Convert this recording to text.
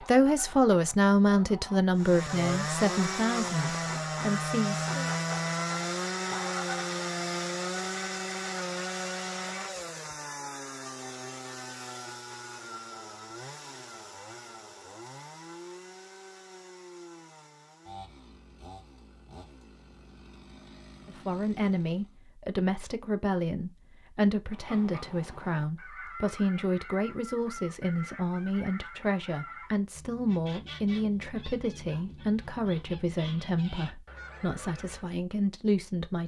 though his followers now amounted to the number of near 7,000, and ceased. A foreign enemy, a domestic rebellion, and a pretender to his crown, but he enjoyed great resources in his army and treasure, and still more in the intrepidity and courage of his own temper. Not satisfying and loosened my